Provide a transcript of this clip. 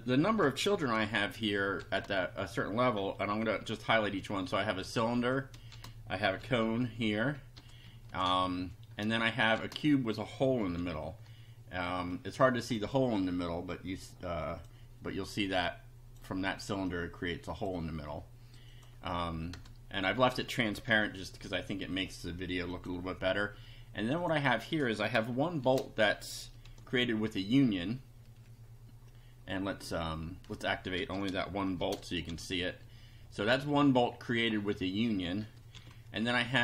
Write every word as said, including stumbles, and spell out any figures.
the number of children I have here at that a certain level, and I'm going to just highlight each one. So I have a cylinder, I have a cone here, um, and then I have a cube with a hole in the middle. Um, it's hard to see the hole in the middle, but you uh, but you'll see that from that cylinder it creates a hole in the middle. Um, and I've left it transparent just because I think it makes the video look a little bit better. And then what I have here is I have one bolt that's created with a union, and let's um, let's activate only that one bolt so you can see it. So that's one bolt created with a union, and then I have